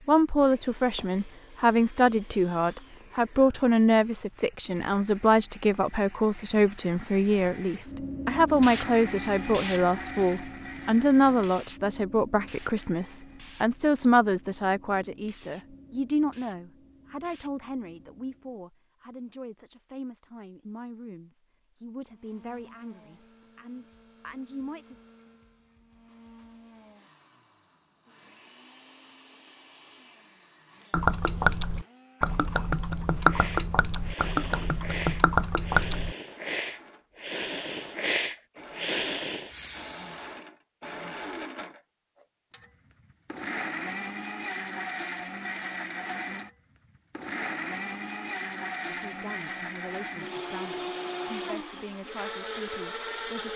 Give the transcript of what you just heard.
One poor little freshman, having studied too hard, had brought on a nervous affliction and was obliged to give up her course at Overton for a year at least. I have all my clothes that I brought her last fall, and another lot that I brought back at Christmas, and still some others that I acquired at Easter. You do not know. Had I told Henry that we four had enjoyed such a famous time in my rooms, he would have been very angry, and you might have... confessed to being a trifle sleepy, was